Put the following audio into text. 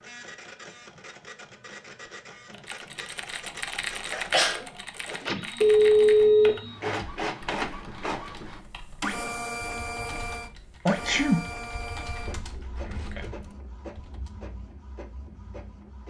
(no speech)